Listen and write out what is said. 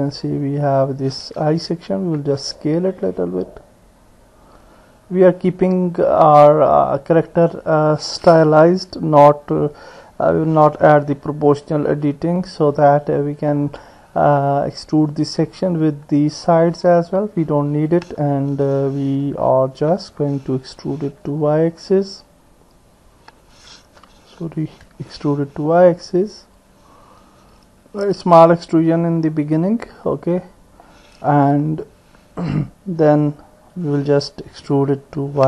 And see, we have this eye section. We will just scale it a little bit. We are keeping our character stylized, not I will not add the proportional editing, so that we can extrude this section with the sides as well. We don't need it, and we are just going to extrude it to y-axis. Extrude it to y-axis. Very small extrusion in the beginning, okay, and then we will just extrude it to y.